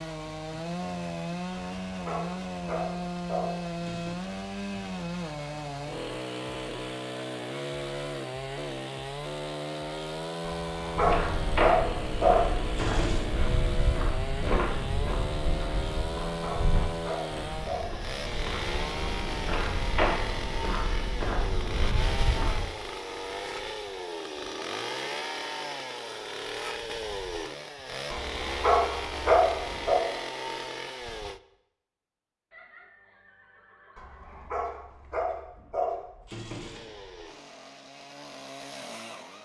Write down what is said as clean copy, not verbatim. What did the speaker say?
(no speech)